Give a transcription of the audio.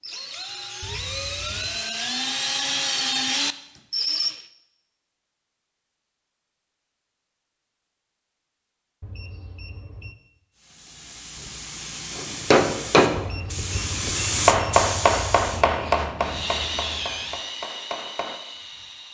(no speech)